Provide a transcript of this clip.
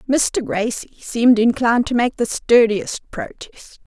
Mr. Gracie seemed inclined to make the sturdiest protest.